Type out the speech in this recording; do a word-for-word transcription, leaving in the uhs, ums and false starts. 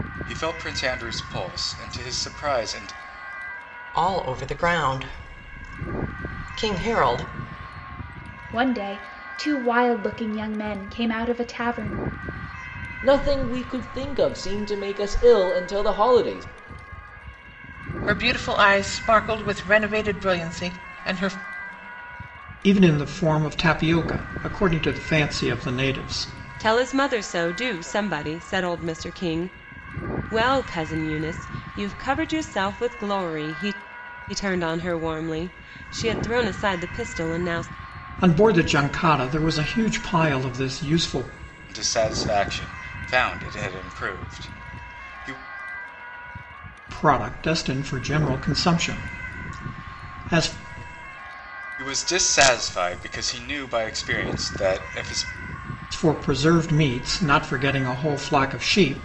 He felt Prince Andrew's pulse, and to his surprise and... all over the ground. King Harold. One day, two wild-looking young men came out of a tavern. Nothing we could think of seemed to make us ill until the holidays. Her beautiful eyes sparkled with renovated brilliancy, and her... even in the form of tapioca, according to the fancy of the natives. Tell his mother so, do, somebody, said old Mister King. Well, Cousin Eunice, you've covered yourself with glory, he, he turned on her warmly. She had thrown aside the pistol and now... On board the jangada there was a huge pile of this useful... dissatisfaction, found it had improved. You... product destined for general consumption. As... He was dissatisfied because he knew by experience that if his... for preserved meats, not forgetting a whole flock of sheep,